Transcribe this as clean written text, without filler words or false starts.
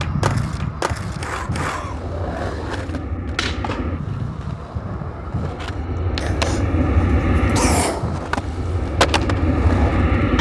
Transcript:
(no speech)